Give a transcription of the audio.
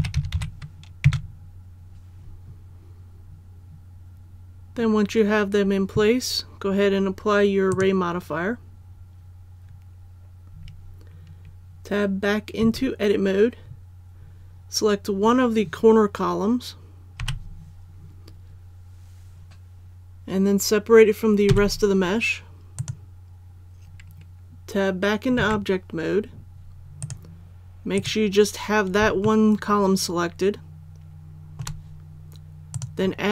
Then once you have them in place, go ahead and apply your array modifier. Tab back into edit mode. Select one of the corner columns and then separate it from the rest of the mesh. Tab back into object mode. Make sure you just have that one column selected. Then add